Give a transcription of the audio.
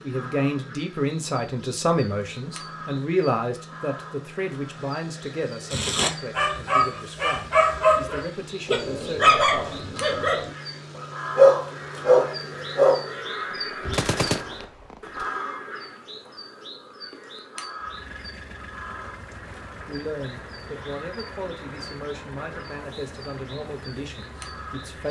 We have gained deeper insight into some emotions and realized that the thread which binds together such a complex as we have described is the repetition of a certain pattern. We learn that whatever quality this emotion might have manifested under normal conditions, its